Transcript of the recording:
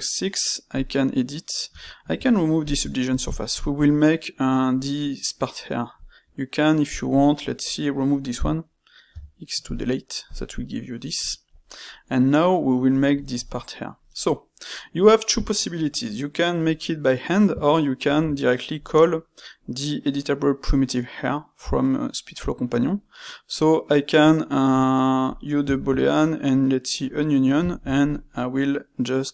6, I can edit, I can remove the subdivision surface. We will make this part here. You can, if you want, let's see, remove this one, X to delete, that will give you this. And now we will make this part here. So, you have two possibilities. You can make it by hand, or you can directly call the editable primitive here from SpeedFlow Companion. So I can use the Boolean and let's see an union, and I will just